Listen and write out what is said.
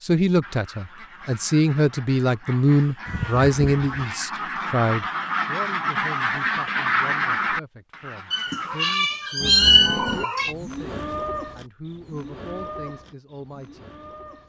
So he looked at her, and seeing her to be like the moon rising in the east, cried, "Glory to him who fashions yonder perfect form, him who is the Father of all things, and who over all things is almighty."